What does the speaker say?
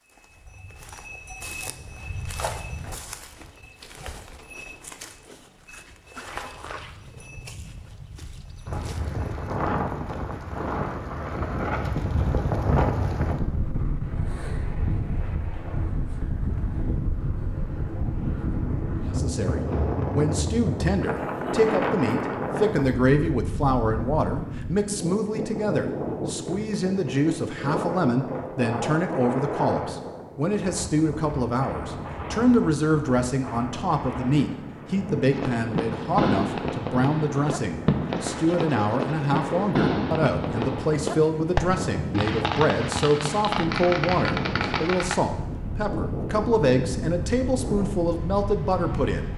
When stewed tender, take up the meat, thicken the gravy with flour and water, mix smoothly together, squeeze in the juice of half a lemon, then turn it over the collops. When it has stewed a couple of hours, turn the reserve dressing on top of the meat. Heat the bake pan lid hot enough to brown the dressing. Stew it an hour and a half longer. Cut out and the place filled with the dressing made of bread soaked soft in cold water. A little salt, pepper, a couple of eggs, and a tablespoonful of melted butter put in.